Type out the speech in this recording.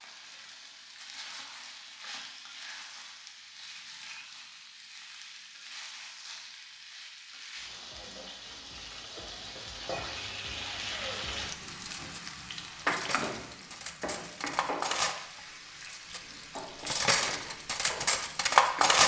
(no speech)